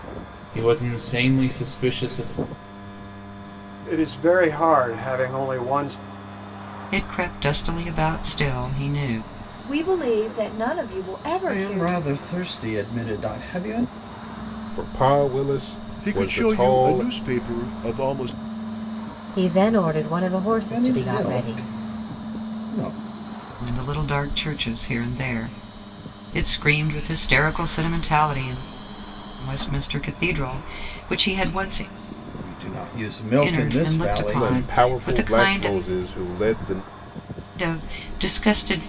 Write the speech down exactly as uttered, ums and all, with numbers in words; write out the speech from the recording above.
He was insanely suspicious of him. It is very hard having only one... It crept dustily about still, he knew. We believe that none of you will ever I am hear rather thirsty, admitted Doc. Have you... For Pa Willis, he could show you a newspaper of almost... He then ordered one of the horses to be got ready. No. In the little dark churches here and there, it screamed with hysterical sentimentality in Westminster Cathedral, which he had once... We do not use milk in this valley. Upon powerful with the black kind Moses who led the... of disgusted